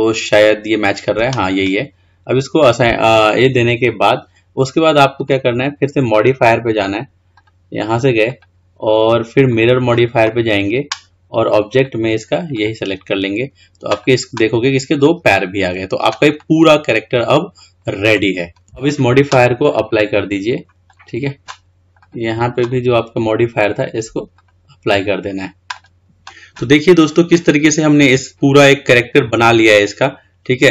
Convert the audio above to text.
तो शायद ये मैच कर रहा है, हाँ यही है। अब इसको ये देने के बाद उसके बाद आपको क्या करना है, फिर से मॉडिफायर पे जाना है। यहाँ से गए और फिर मिरर मॉडिफायर पे जाएंगे और ऑब्जेक्ट में इसका यही सेलेक्ट कर लेंगे। तो आपके देखोगे कि इसके 2 पैर भी आ गए। तो आपका ये पूरा कैरेक्टर अब रेडी है। अब इस मॉडिफायर को अप्लाई कर दीजिए, ठीक है। यहाँ पे भी जो आपका मॉडिफायर था इसको अप्लाई कर देना है। तो देखिए दोस्तों किस तरीके से हमने इस पूरा एक कैरेक्टर बना लिया है इसका, ठीक है।